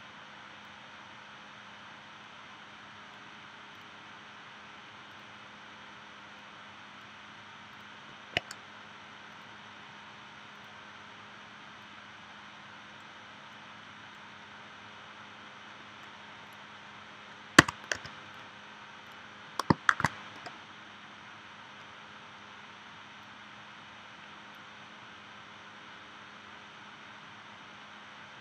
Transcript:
(no speech)